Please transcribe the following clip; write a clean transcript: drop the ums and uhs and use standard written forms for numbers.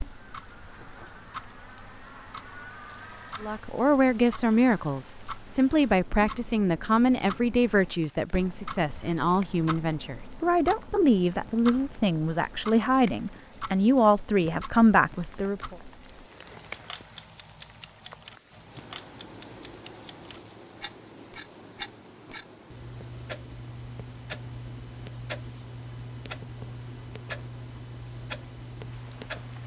luck, or rare gifts or miracles, simply by practicing the common everyday virtues that bring success in all human ventures. For I don't believe that the little thing was actually hiding, and you all three have come back with the report.